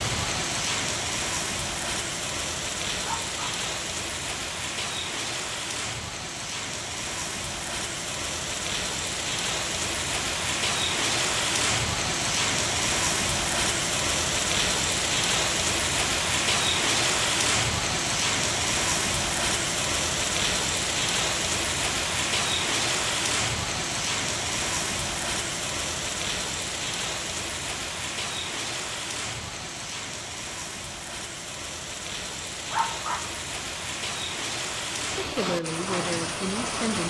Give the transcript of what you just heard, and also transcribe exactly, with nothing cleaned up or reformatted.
Particularly where there is any tendon